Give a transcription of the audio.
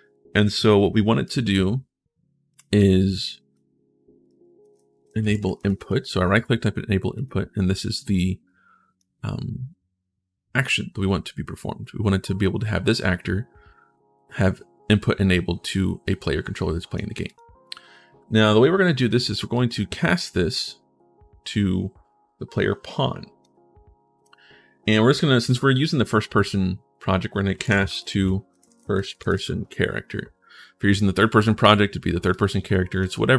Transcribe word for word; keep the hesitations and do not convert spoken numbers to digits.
And so what we wanted to do is enable input. So I right click, type enable input, and this is the um, action that we want to be performed. We wanted to be able to have this actor have input enabled to a player controller that's playing the game. Now, the way we're going to do this is we're going to cast this to the player pawn. And we're just going to, since we're using the first person project, we're going to cast to first person character. If you're using the third person project, it'd be the third person character. It's whatever